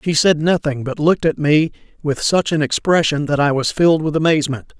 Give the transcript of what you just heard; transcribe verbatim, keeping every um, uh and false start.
He said nothing, but looked at me with such an expression that I was filled with amazement.